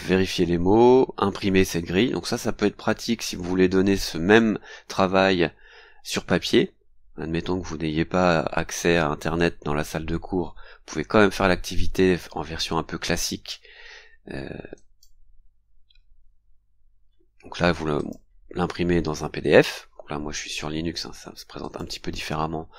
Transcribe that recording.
vérifier les mots, imprimer cette grille. Donc ça peut être pratique si vous voulez donner ce même travail sur papier. Admettons que vous n'ayez pas accès à internet dans la salle de cours, vous pouvez quand même faire l'activité en version un peu classique. Donc là vous l'imprimez dans un PDF. Donc là moi je suis sur Linux, hein, ça se présente un petit peu différemment